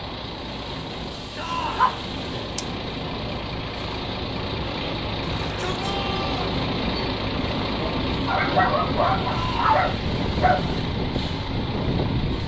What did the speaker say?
(no speech)